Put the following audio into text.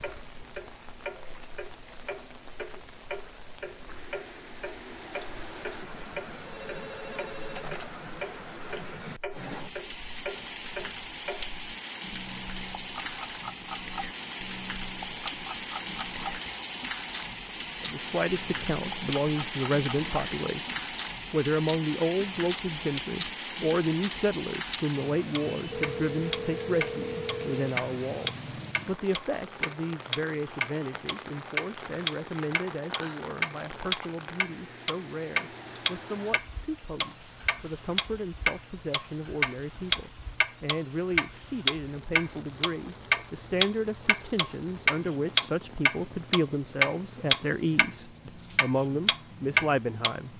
Slightest account belonging to the resident population, whether among the old local gentry or the new settlers whom the late wars had driven to take refuge within our walls. But the effect of these various advantages, enforced and recommended as they were by a personal beauty so rare, was somewhat too potent for the comfort and self-possession of ordinary people, and really exceeded in a painful degree the standard of pretensions under which such people could feel themselves at their ease. Among them, Miss Liebenheim,